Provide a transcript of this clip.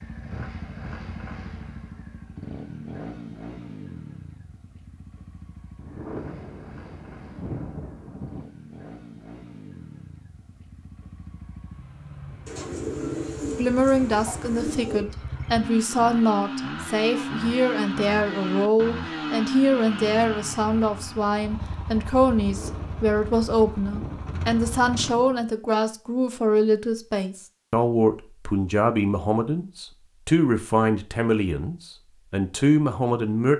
Glimmering dusk in the thicket, and we saw naught, save here and there a row, and here and there a sound of swine, and conies where it was opener, and the sun shone and the grass grew for a little space. Stalwart Punjabi Mohammedans, 2 refined Tamilians, and 2 Mohammedan merchants